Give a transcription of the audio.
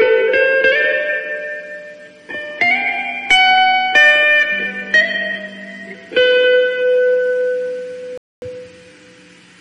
(no speech)